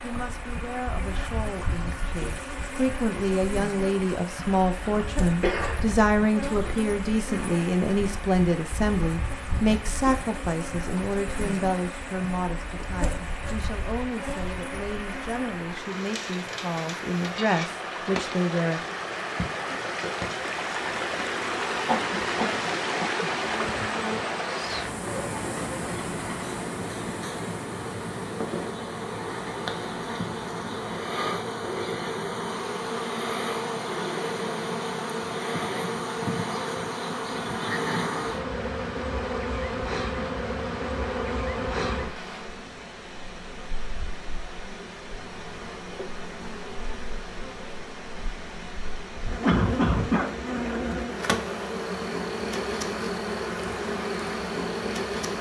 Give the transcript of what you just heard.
You must beware of a shoal in this case. Frequently a young lady of small fortune, desiring to appear decently in any splendid assembly, makes sacrifices in order to embellish her modest attire. We shall only say that ladies generally should make these calls in the dress which they wear.